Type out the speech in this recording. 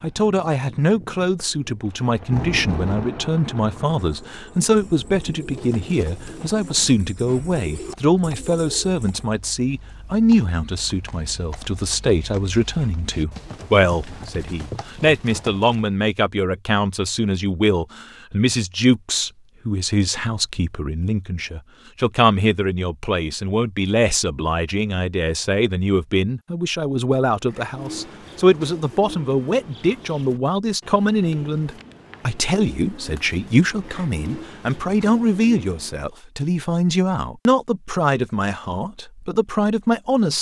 I told her I had no clothes suitable to my condition when I returned to my father's, and so it was better to begin here, as I was soon to go away, that all my fellow servants might see I knew how to suit myself to the state I was returning to. "Well," said he, "let Mr. Longman make up your accounts as soon as you will, and Mrs. Jukes, who is his housekeeper in Lincolnshire, shall come hither in your place, and won't be less obliging, I dare say, than you have been." I wish I was well out of the house, so it was at the bottom of a wet ditch on the wildest common in England. "I tell you," said she, "you shall come in, and pray don't reveal yourself till he finds you out. Not the pride of my heart, but the pride of my honour,